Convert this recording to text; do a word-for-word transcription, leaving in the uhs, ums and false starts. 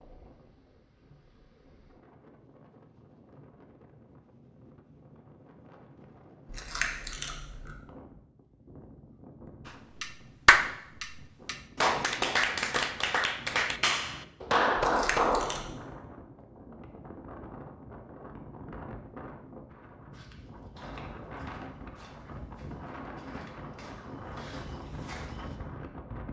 (no speech)